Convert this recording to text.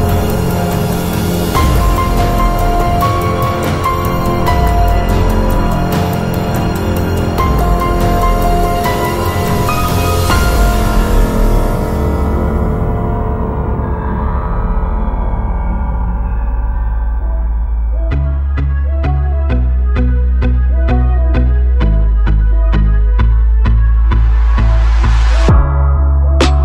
(no speech)